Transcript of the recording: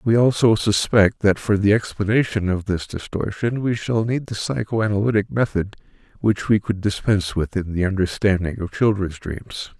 We also suspect that for the explanation of this distortion, we shall need the psychoanalytic method, which we could dispense with in the understanding of children's dreams.